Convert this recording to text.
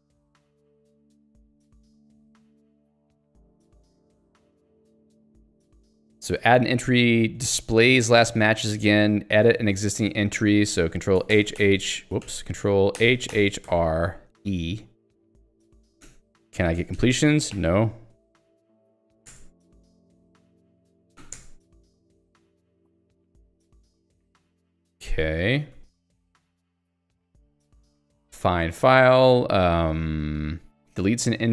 So add an entry, displays last matches again, edit an existing entry. So Control HHRE. Can I get completions? No. Okay. Find file, deletes an